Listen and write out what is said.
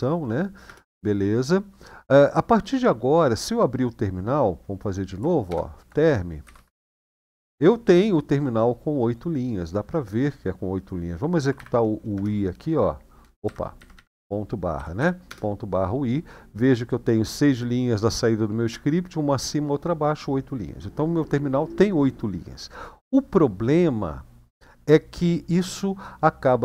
opção, né? Beleza. A partir de agora, se eu abrir o terminal, vamos fazer de novo, ó, term. Eu tenho o terminal com 8 linhas, dá para ver que é com 8 linhas. Vamos executar o i aqui, ó. Opa, ponto barra, né? Ponto barra o i. Vejo que eu tenho 6 linhas da saída do meu script, uma acima, outra abaixo, 8 linhas. Então, o meu terminal tem 8 linhas. O problema é que isso acaba